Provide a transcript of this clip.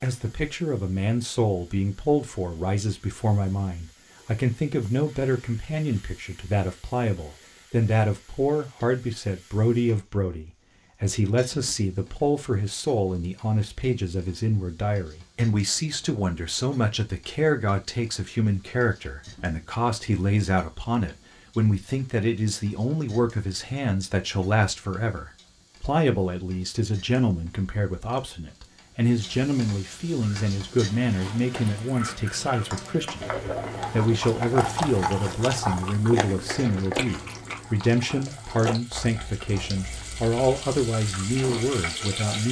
As the picture of a man's soul being pulled for rises before my mind, I can think of no better companion picture to that of Pliable than that of poor, hard-beset Brodie of Brodie, as he lets us see the pull for his soul in the honest pages of his inward diary. And we cease to wonder so much at the care God takes of human character and the cost he lays out upon it, when we think that it is the only work of his hands that shall last forever. Pliable, at least, is a gentleman compared with Obstinate, and his gentlemanly feelings and his good manners make him at once take sides with Christian, that we shall ever feel what a blessing the removal of sin will be. Redemption, pardon, sanctification are all otherwise mere words without meaning.